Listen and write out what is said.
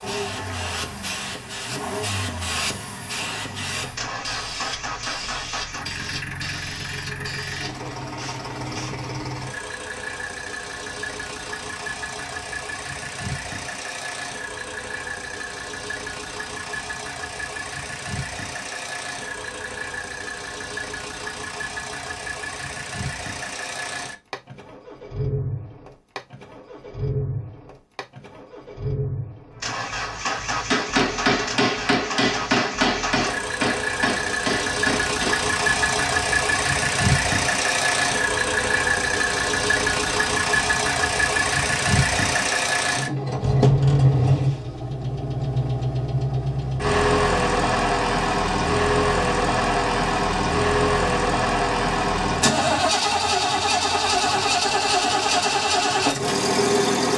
(no speech)